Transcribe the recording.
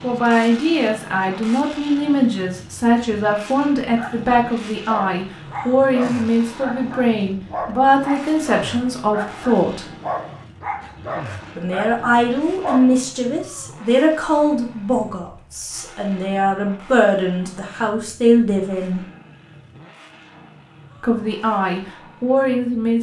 For by ideas, I do not mean images such as are formed at the back of the eye or in the midst of the brain, but the conceptions of thought. When they are idle and mischievous, they are called boggarts, and they are a burden to the house they live in. Of the eye or in the midst